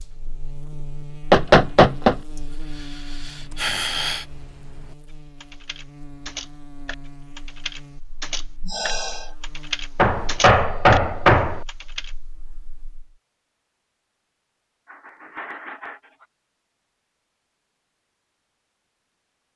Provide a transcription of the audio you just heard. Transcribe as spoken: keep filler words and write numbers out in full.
(no speech)